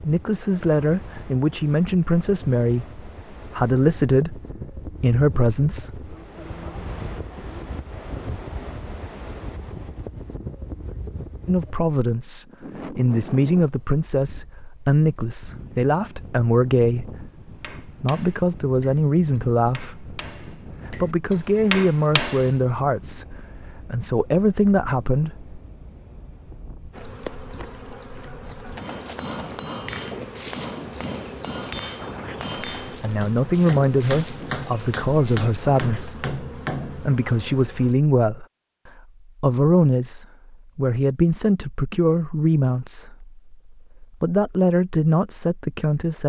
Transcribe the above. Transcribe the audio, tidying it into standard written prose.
Nicholas's letter, in which he mentioned Princess Mary, had elicited, in her presence, of Providence in this meeting of the Princess and Nicholas. They laughed and were gay, not because there was any reason to laugh, but because gaiety and mirth were in their hearts, and so everything that happened and now nothing reminded her of the cause of her sadness, and because she was feeling well. Of Vorónezh, where he had been sent to procure remounts. But that letter did not set the Countess